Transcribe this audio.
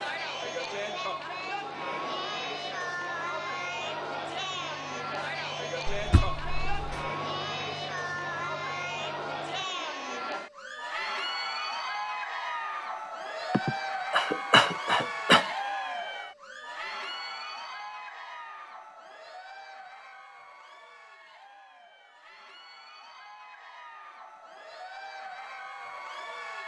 (no speech)